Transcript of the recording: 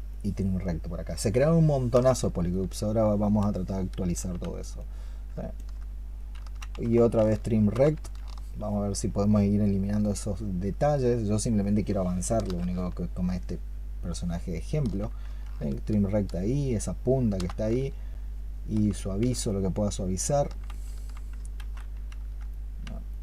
y tiene un recto por acá. Se crearon un montonazo de polygroups. Ahora vamos a tratar de actualizar todo eso. Y otra vez trim rect. Vamos a ver si podemos ir eliminando esos detalles. Yo simplemente quiero avanzar, lo único que toma este personaje de ejemplo. Trim rect ahí, esa punta que está ahí, y suavizo lo que pueda suavizar.